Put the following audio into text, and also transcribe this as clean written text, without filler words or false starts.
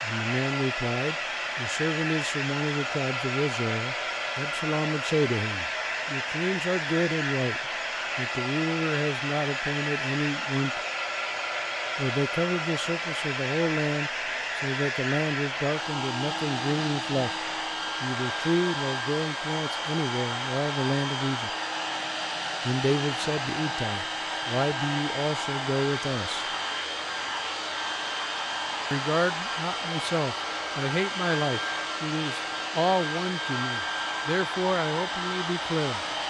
And the man replied, "The servant is from one of the tribes of Israel." Absalom would say to him, "Your claims are good and right, but the ruler has not appointed any one." For they covered the surface of the whole land, so that the land was darkened and nothing green was left, neither tree nor growing plants anywhere in all the land of Egypt. Then David said to Ittai, "Why do you also go with us? Regard not myself. I hate my life. It is all one to me. Therefore I openly declare,